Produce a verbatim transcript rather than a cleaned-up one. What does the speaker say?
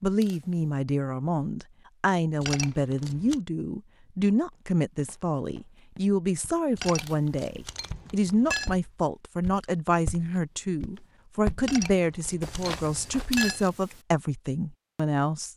Believe me, my dear Armand, I know him better than you do. Do not commit this folly. You will be sorry for it one day. It is not my fault for not advising her too, for I couldn't bear to see the poor girl stripping herself of everything. Anyone else?